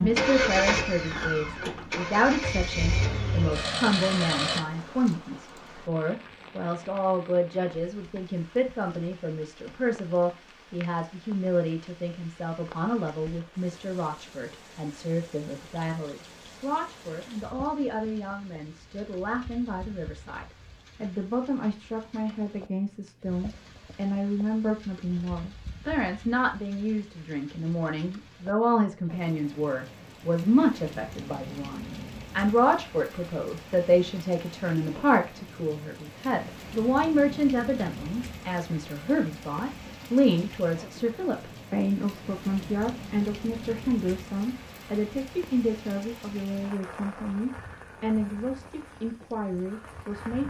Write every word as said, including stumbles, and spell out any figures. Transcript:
Mister Harris Herbie is, without exception, the most humble man in California. For, whilst all good judges would think him fit company for Mister Percival, he has the humility to think himself upon a level with Mister Rochfort, and served him with rivalry. Rochfort and all the other young men stood laughing by the riverside. At the bottom I struck my head against a stone, and I remembered nothing more. Clarence, not being used to drink in the morning, though all his companions were, was much affected by the wine, and Rochfort proposed that they should take a turn in the park to cool Herbie's head. The wine merchant evidently, as Mister Herbie thought, leaned towards Sir Philip. Reign of Scotland Yard and of Mister Henderson, a detective in the service of the railway company, an exhaustive inquiry was made